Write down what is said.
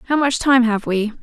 How much time have we?